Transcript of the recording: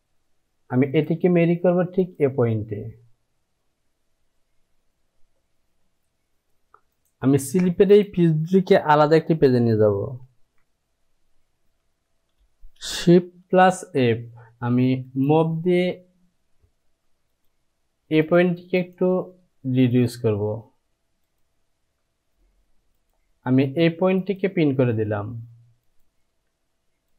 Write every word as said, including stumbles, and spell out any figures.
আমি এটিকে মেরি করব ঠিক এ পয়েন্টে। আমি স্লিপের এই পিস দুটিকে আলাদা একটি পেজে নিয়ে যাব। শিফট প্লাস এফ, আমি মুভ দিয়ে এ পয়েন্টটিকে একটু রিডিউস করব। আমি এই পয়েন্টটিকে পিন করে দিলাম।